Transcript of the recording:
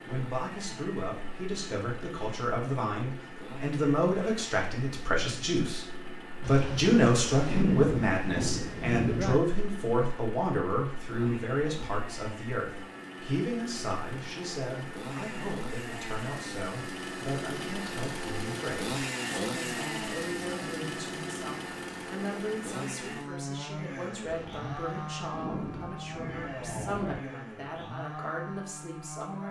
When Bacchus grew up, he discovered the culture of the vine and the mode of extracting its precious juice. But Juno struck him with madness and drove him forth a wanderer through various parts of the earth. Heaving a sigh, she said, "I hope it will turn out so, but I can't help being afraid." Remembering some sweet verses she had once read about a burning shawl, Thomas Shorter, or somebody like that, about a garden of sleep somewhere